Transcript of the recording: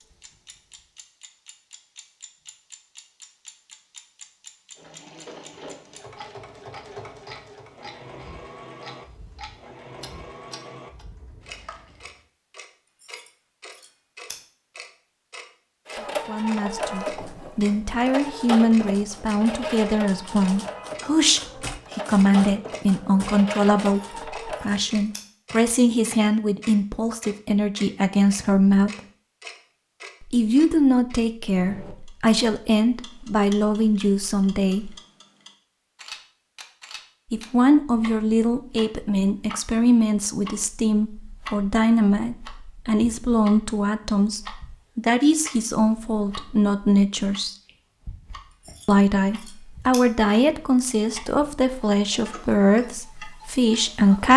One master, the entire human race bound together as one. "Hush!" he commanded in uncontrollable passion, pressing his hand with impulsive energy against her mouth. "If you do not take care, I shall end by loving you someday. If one of your little ape men experiments with steam or dynamite and is blown to atoms, that is his own fault, not nature's," replied I. "Our diet consists of the flesh of birds, fish, and cattle.